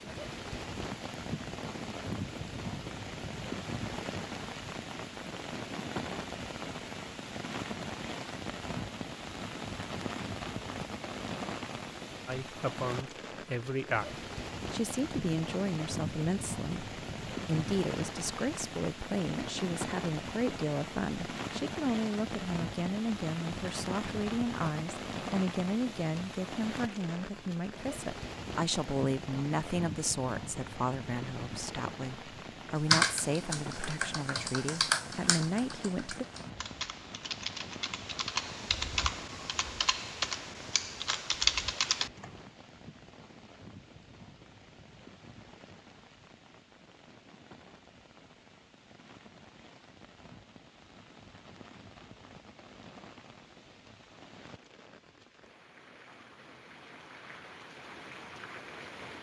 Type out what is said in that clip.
Upon every act. She seemed to be enjoying herself immensely. Indeed, it was disgracefully plain that she was having a great deal of fun. She could only look at him again and again with her soft, radiant eyes, and again give him her hand that he might kiss it. "I shall believe nothing of the sort," said Father Van Hove stoutly. "Are we not safe under the protection of a treaty?" At midnight, he went to the